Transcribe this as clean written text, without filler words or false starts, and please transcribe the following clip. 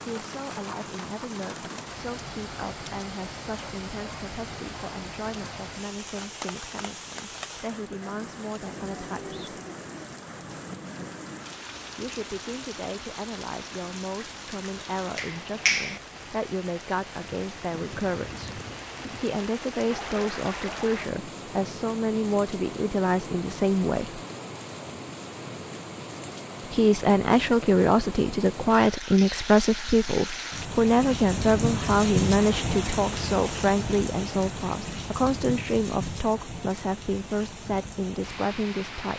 He is so alive in every nerve, so keyed up, and has such intense capacity for enjoyment of many things simultaneously, that he demands more than other types. You should begin today to analyze your most common error in judgment that you may guard against their recurrence. He anticipates those of the future, as so many more to be utilized in the same way. He is an actual curiosity to the quiet, inexpressive people, who never can fathom how he managed to talk so frankly and so fast. A constant stream of talk must have been first set in describing this type.